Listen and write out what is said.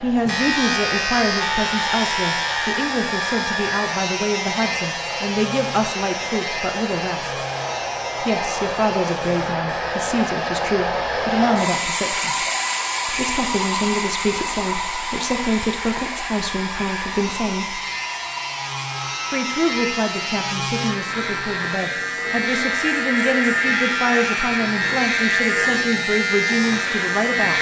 He has duties that require his presence elsewhere. The English are said to be out by the way of the Hudson, and they give us light troops but little rest. Yes, your father is a brave man, a Caesar, it is true, but a man without perception. This passage was under the street itself, which separated Fouquet's house from the park of Vincennes. Very true, replied the captain, taking the slipper toward the bed. Had we succeeded in getting a few good fires upon them in flank, we should have sent these brave Virginians to the right about.